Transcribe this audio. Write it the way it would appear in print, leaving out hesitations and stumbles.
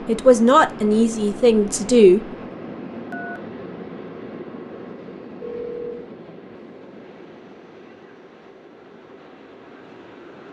It was not an easy thing to do.